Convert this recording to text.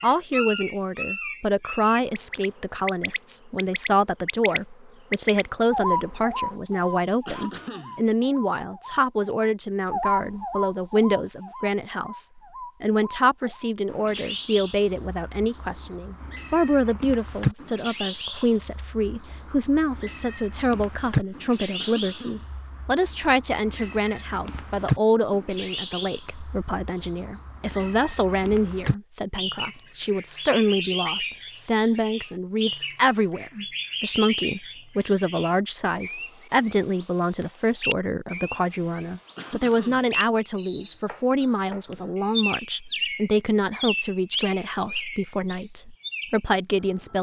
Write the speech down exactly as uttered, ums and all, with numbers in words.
All here was in order, but a cry escaped the colonists when they saw that the door, which they had closed on their departure, was now wide open. In the meanwhile, Top was ordered to mount guard below the windows of Granite House, and when Top received an order, he obeyed it without any questioning. Barbara the Beautiful stood up as Queen Set Free, whose mouth is set to a terrible cup and a trumpet of liberty. "Let us try to enter Granite House by the old opening at the lake," replied the engineer. "If a vessel ran in here," said Pencroft, "she would certainly be lost. Sandbanks and reefs everywhere." This monkey, which was of a large size, evidently belonged to the first order of the Quadrumana. But there was not an hour to lose, for forty miles was a long march, and they could not hope to reach Granite House before night, replied Gideon Spilett.